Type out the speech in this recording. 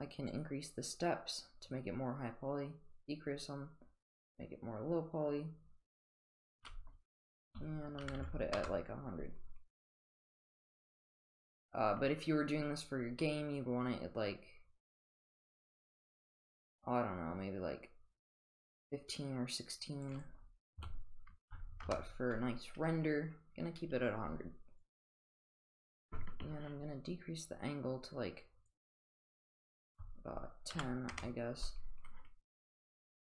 I can increase the steps to make it more high poly, decrease them, make it more low poly, and I'm going to put it at like 100. But if you were doing this for your game, you'd want it at like, I don't know, maybe like 15 or 16. But for a nice render, I'm going to keep it at 100. And I'm going to decrease the angle to like 10, I guess.